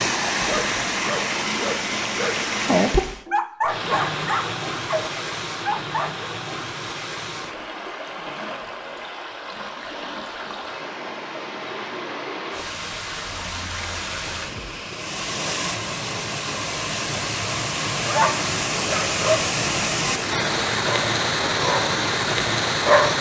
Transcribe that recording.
Oh.